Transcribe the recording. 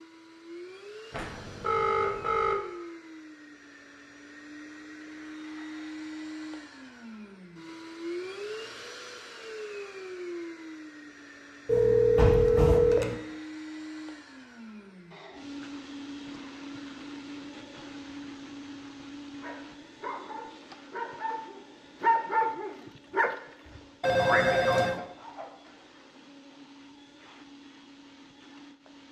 (no speech)